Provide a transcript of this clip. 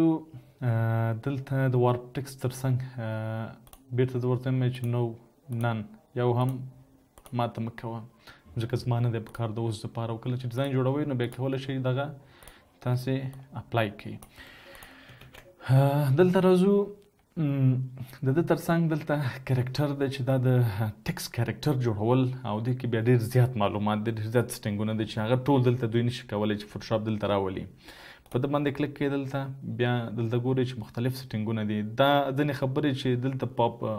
دلته د وارپټکس ترڅنګ بیرته زه ورته وایم چې نو نن یو هم ماته مه کوه ځکه زما نه دی پکار د اوس دپاره او کله چې ډیزاین جوړوئ نو بیا کولی شئ دغه تاسې اپلای کړئ دلته راځو د ده ترڅنګ دلته کرکټر دی چې دا د ټکس کرکټر جوړول او دې کې بیا ډېر زیات معلومات دي ډېر زیات سټینګونه دي چې هغه ټول دلته دوی نشي کولی چې فوټوشاپ دلته راولي په ده باندې کلک کوئ دلته بیا دلته ګورئ چې مختلف سټینګونه دي دا ځینې خبرې چې دلته